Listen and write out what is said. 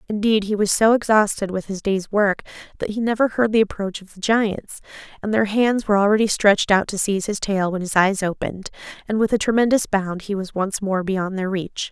Indeed, he was so exhausted with his day's work that he never heard the approach of the giants, and their hands were already stretched out to seize his tail when his eyes opened, and with a tremendous bound he was once more beyond their reach.